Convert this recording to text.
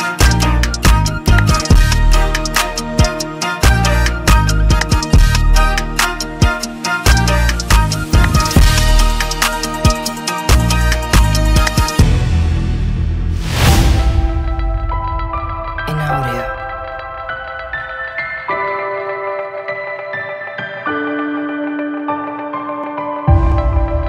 (no speech)